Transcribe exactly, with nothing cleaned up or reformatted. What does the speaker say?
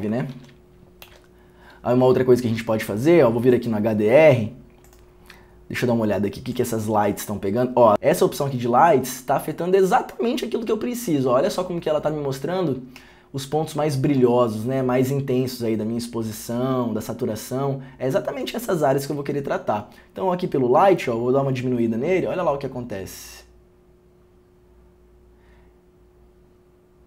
né? Aí uma outra coisa que a gente pode fazer, ó, vou vir aqui no H D R, deixa eu dar uma olhada aqui, o que, que essas lights estão pegando. Ó, essa opção aqui de lights está afetando exatamente aquilo que eu preciso. Ó, olha só como que ela está me mostrando os pontos mais brilhosos, né, mais intensos aí da minha exposição, da saturação. É exatamente essas áreas que eu vou querer tratar. Então aqui pelo light, ó, vou dar uma diminuída nele, olha lá o que acontece.